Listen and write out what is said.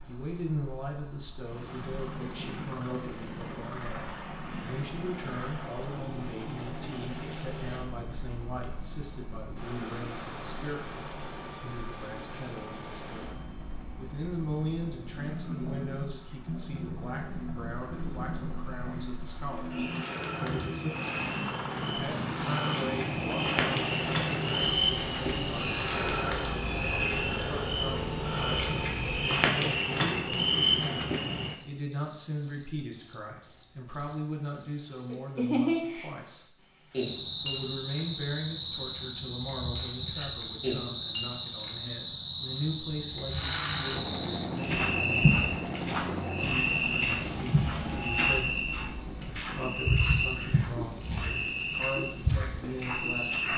He waited in the light of the stove, the door of which she flung open before going out. When she returned, followed by the maiden with tea, they sat down by the same light, assisted by the blue rays of the spirit lamp under the brass kettle on the stove. Within the mullioned and transom windows he could see the black, brown, and flaxen crowns of the scholars holding a sitting. He passed the time away and walked down to the upper terrace where the maiden articles were resting and spoke humming with pleasure. The most brilliant pictures painted, he did not soon repeat his cry, and probably would not do so more than once or twice, but would remain bearing its torture till the morrow when the trapper would come and knock it on the head. In a new place like this he had always imagined the maiden to sit on her feet and learn to speak, until he suddenly thought there was something wrong, sir. Carl could yet feel at last